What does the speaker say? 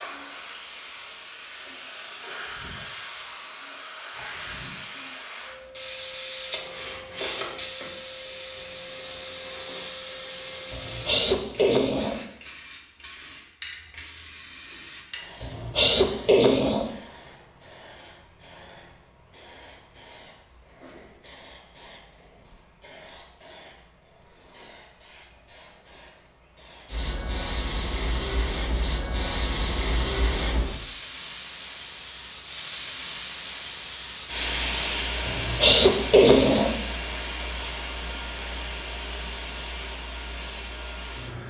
(no speech)